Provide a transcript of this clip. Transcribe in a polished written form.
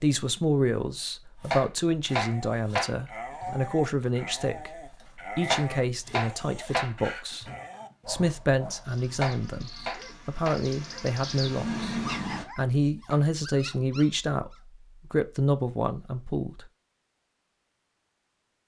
These were small reels, about 2 inches in diameter and 1/4 of an inch thick, each encased in a tight-fitting box. Smith bent and examined them. Apparently they had no locks, and he unhesitatingly reached out, gripped the knob of one and pulled.